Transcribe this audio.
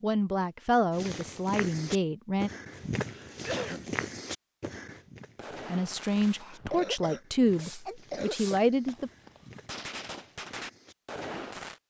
One black fellow with a sliding gait ran, and a strange torch-like tube, which he lighted